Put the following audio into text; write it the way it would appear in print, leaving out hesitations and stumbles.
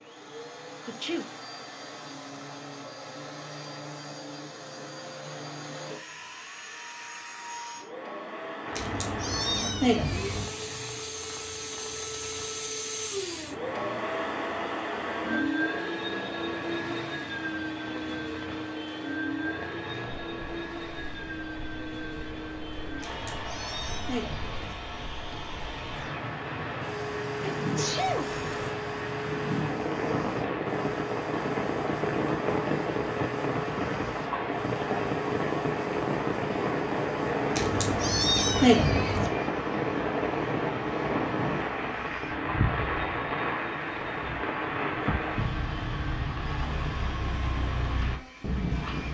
Achoo! Mira. Mira. Achoo! Mira.